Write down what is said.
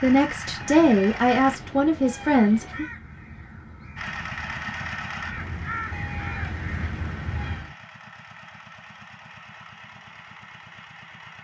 The next day, I asked one of his friends...